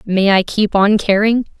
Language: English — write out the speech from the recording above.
May I keep on caring?